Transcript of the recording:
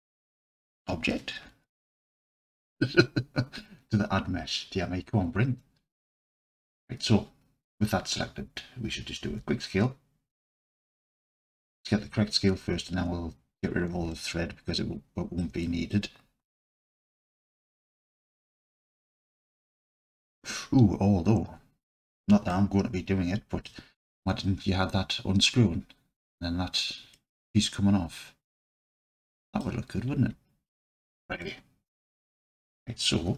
object to the add mesh TMA comb bring. Right, so with that selected, we should just do a quick scale. Let's get the correct scale first, and then we'll get rid of all the thread because it won't be needed. Ooh, although, not that I'm going to be doing it, but imagine if you had that unscrewing and then that piece coming off. That would look good, wouldn't it? Right, so